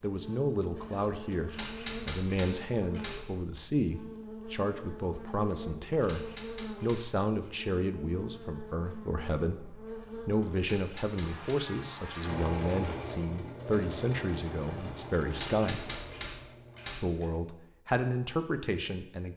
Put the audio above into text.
There was no little cloud here, as a man's hand over the sea, charged with both promise and terror, no sound of chariot wheels from earth or heaven, no vision of heavenly horses such as a young man had seen 30 centuries ago in its very sky. The world had an interpretation and a